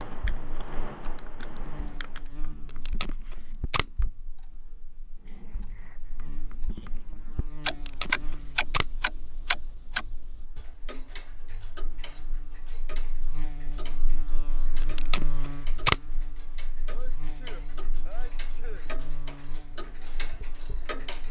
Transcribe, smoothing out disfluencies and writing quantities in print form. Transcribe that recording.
(no speech)